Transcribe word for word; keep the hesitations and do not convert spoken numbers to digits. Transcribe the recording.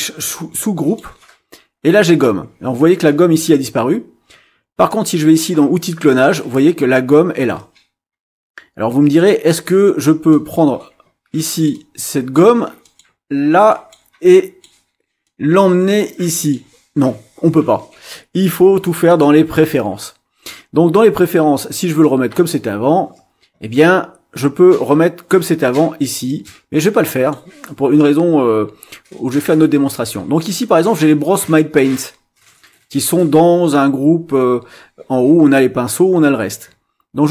sous-groupe. Et là, j'ai gomme. Alors, vous voyez que la gomme ici a disparu. Par contre, si je vais ici dans outils de clonage, vous voyez que la gomme est là. Alors, vous me direz, est-ce que je peux prendre ici cette gomme, là, et l'emmener ici? Non, on peut pas. Il faut tout faire dans les préférences. Donc, dans les préférences, si je veux le remettre comme c'était avant, eh bien, je peux remettre comme c'était avant ici, mais je vais pas le faire pour une raison euh, où je vais faire une autre démonstration. Donc ici, par exemple, j'ai les brosses MyPaint qui sont dans un groupe euh, en haut, on a les pinceaux, on a le reste.